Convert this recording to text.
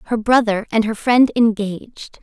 her brother and her friend engaged.